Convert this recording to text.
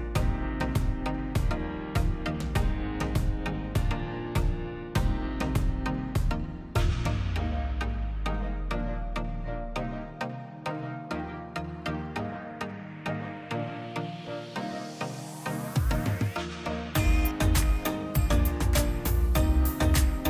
(no speech)